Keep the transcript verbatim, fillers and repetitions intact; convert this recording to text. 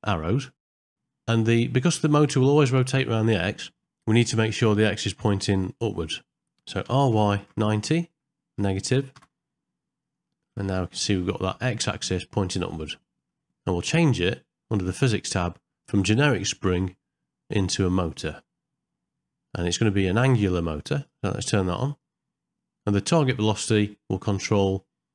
arrows. And the because the motor will always rotate around the X, we need to make sure the X is pointing upwards. So R Y ninety, negative. And now we can see we've got that X-axis pointing upwards. And we'll change it under the physics tab from generic spring into a motor. And it's going to be an angular motor. So let's turn that on. And the target velocity will control